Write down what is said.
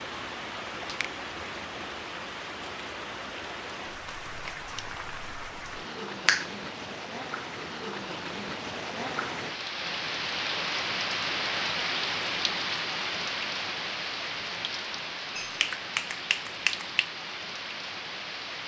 (no speech)